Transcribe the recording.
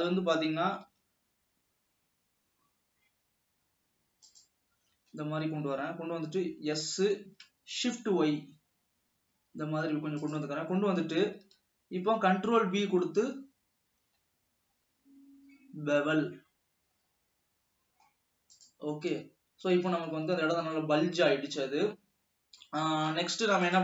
வந்து பாத்தீங்கன்னா இந்த மாதிரி கொண்டு வரேன். கொண்டு வந்துட்டு S shift Y இந்த மாதிரி கொஞ்சம் கொண்டு வந்துக்கிறேன். கொண்டு வந்துட்டு இப்போ Ctrl V கொடுத்து bevel. ஓகே, ஸோ இப்போ நமக்கு வந்து அந்த இடம் நல்லா பல்ஜ் ஆயிடுச்சு. அது நெக்ஸ்ட் நம்ம என்ன